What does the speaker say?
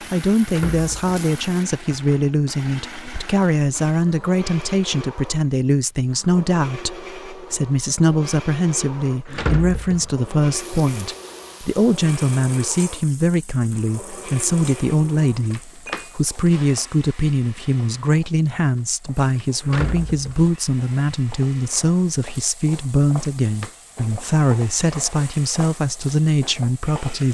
I don't think there's hardly a chance of his really losing it, but carriers are under great temptation to pretend they lose things, no doubt," said Mrs. Nubbles apprehensively in reference to the first point. The old gentleman received him very kindly, and so did the old lady, whose previous good opinion of him was greatly enhanced by his wiping his boots on the mat until the soles of his feet burnt again, and thoroughly satisfied himself as to the nature and properties